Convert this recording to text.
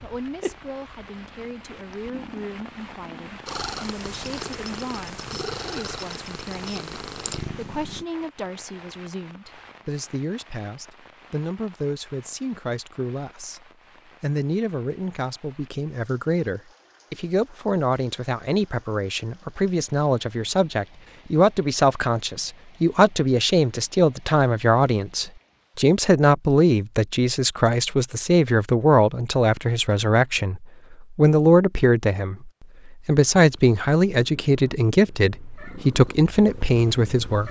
But when Miss Squirrel had been carried to a rear room and quieted, and when the shades had been drawn to keep curious ones from peering in, the questioning of Darcy was resumed. But as the years passed, the number of those who had seen Christ grew less, and the need of a written gospel became ever greater. If you go before an audience without any preparation or previous knowledge of your subject, you ought to be self-conscious. You ought to be ashamed to steal the time of your audience. James had not believed that Jesus Christ was the Savior of the world until after his resurrection, when the Lord appeared to him. And besides being highly educated and gifted, he took infinite pains with his work.